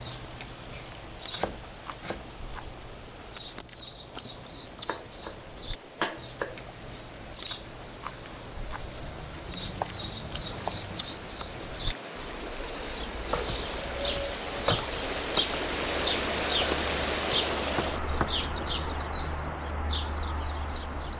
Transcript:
(no speech)